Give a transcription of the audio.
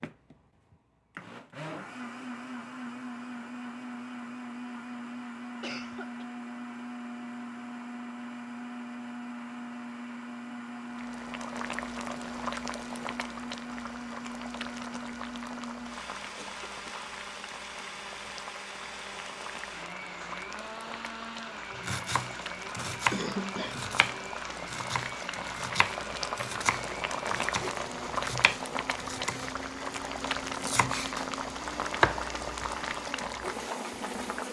(no speech)